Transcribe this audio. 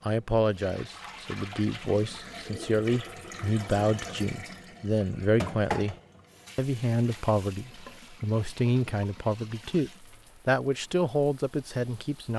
"I apologize," said the deep voice, sincerely, and he bowed to Jean. Then, very quietly, "Heavy hand of poverty, the most stinging kind of poverty too, that which still holds up its head and keeps not